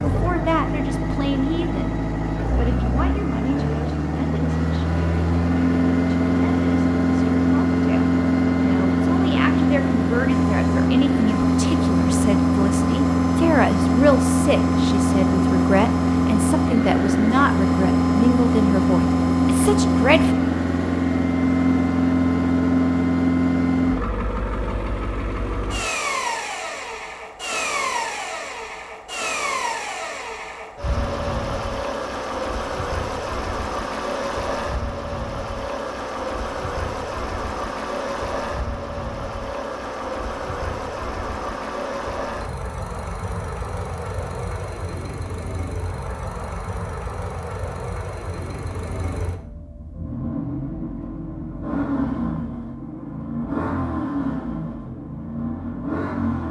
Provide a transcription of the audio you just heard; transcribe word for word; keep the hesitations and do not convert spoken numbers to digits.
Before that, they're just plain heathen. But if you want your money to go to the Methodist Church, to the Methodist minister cocktail, no, it's only after they're converted that or anything in particular, said Felicity. Tara is real sick, she said with regret, and something that was not regret mingled in her voice. It's such dreadful.